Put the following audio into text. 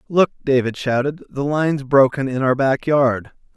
"Look," David shouted, "the line's broken in our backyard."